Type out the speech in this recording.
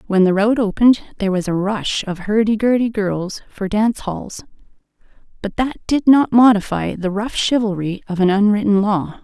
When the road opened, there was a rush of hurdy-gurdy girls for dance halls. But that did not modify the rough chivalry of an unwritten law.